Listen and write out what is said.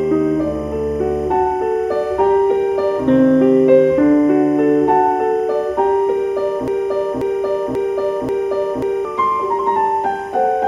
(no speech)